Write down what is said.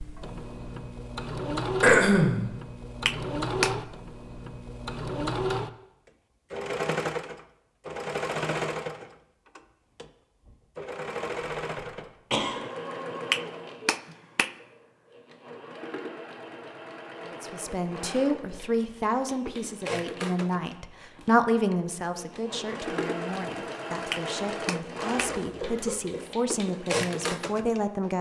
Will spend 2,000 or 3,000 pieces of 8 in a night, not leaving themselves a good shirt to wear in the morning. Back to their ship and with all speed put to sea, forcing the prisoners before they let them go